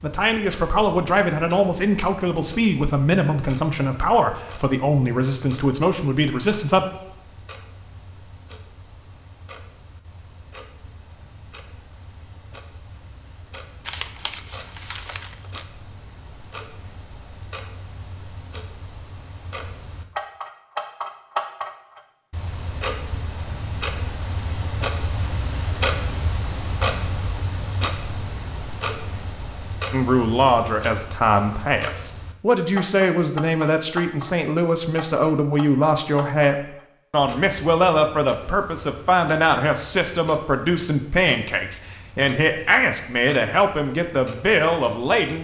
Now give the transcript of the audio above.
The tiniest propeller would drive it at an almost incalculable speed with a minimum consumption of power, for the only resistance to its motion would be the resistance of... grew larger as time passed. What did you say was the name of that street in St. Louis, Mr. Odom, where you lost your hat? On Miss Willella for the purpose of finding out her system of producing pancakes, and he asked me to help him get the bill of lading